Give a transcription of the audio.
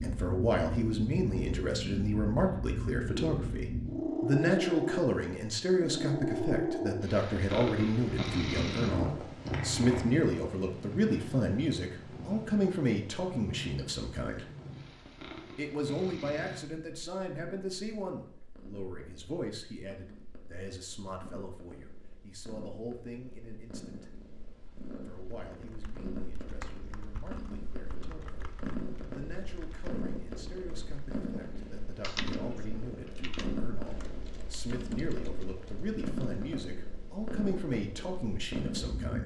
and for a while he was mainly interested in the remarkably clear photography, the natural coloring and stereoscopic effect that the Doctor had already noted through young Ernal. Smith nearly overlooked the really fine music, all coming from a talking machine of some kind. "It was only by accident that Syme happened to see one." Lowering his voice, he added, "There's a smart fellow for you. He saw the whole thing in an instant." For a while, he was mainly interested in the remarkably clear photography, the natural coloring and stereoscopic effect that the Doctor had already noted through young Ernal. Smith nearly overlooked the really fine music, all coming from a talking machine of some kind.